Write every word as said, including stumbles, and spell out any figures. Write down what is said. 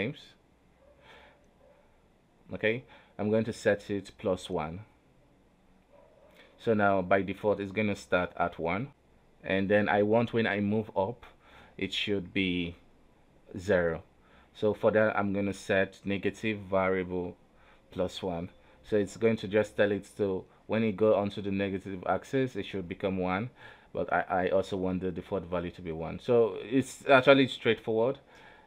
Okay, I'm going to set it plus one. So now by default it's going to start at one, and then I want when I move up it should be zero. So for that I'm going to set negative variable plus one. So it's going to just tell it to when it go onto the negative axis it should become one, but I, I also want the default value to be one. So it's actually straightforward.